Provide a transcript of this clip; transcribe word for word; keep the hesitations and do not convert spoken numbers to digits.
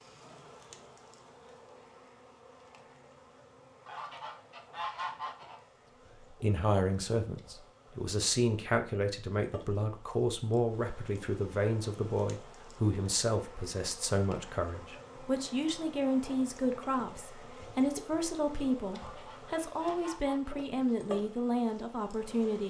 In hiring servants, it was a scene calculated to make the blood course more rapidly through the veins of the boy, who himself possessed so much courage. Which usually guarantees good crops, and its versatile people has always been preeminently the land of opportunity.